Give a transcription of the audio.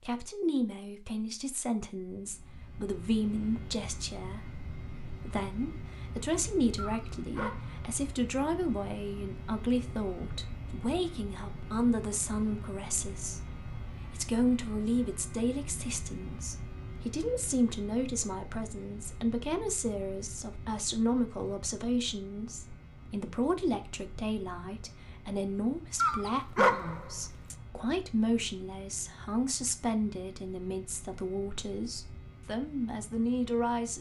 Captain Nemo finished his sentence with a vehement gesture. Then, addressing me directly, as if to drive away an ugly thought, waking up under the sun caresses. It's going to relieve its daily existence. He didn't seem to notice my presence and began a series of astronomical observations. In the broad electric daylight, an enormous black mouse, quite motionless, hung suspended in the midst of the waters. Them as the need arises.